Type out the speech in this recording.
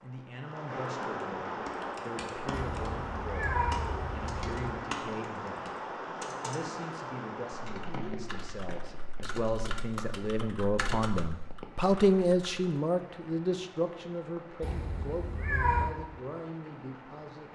In the animal and vegetable world, there is a period of rapid growth and a period of decay and death. And this seems to be the destiny of plants themselves, as well as the things that live and grow upon them. Pouting as she marked the destruction of her pretty cloak by the grimy deposit